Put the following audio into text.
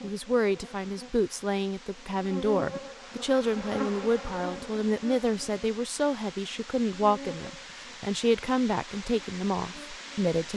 He was worried to find his boots laying at the cabin door. The children playing in the woodpile told him that Mither said they were so heavy she couldn't walk in them, and she had come back and taken them off, committed to